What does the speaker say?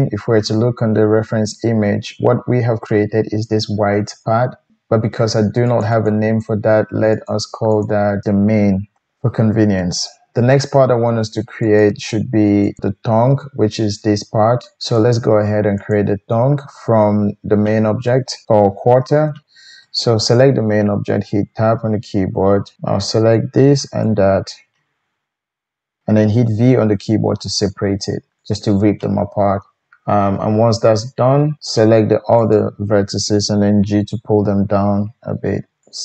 If we were to look on the reference image, what we have created is this white part, but because I do not have a name for that, let us call that the main for convenience. The next part I want us to create should be the tongue, which is this part. So let's go ahead and create a tongue from the main object or quarter. So select the main object, hit tab on the keyboard. I'll select this and that, and then hit V on the keyboard to separate it, just to rip them apart. And once that's done, select the other vertices and then G to pull them down a bit.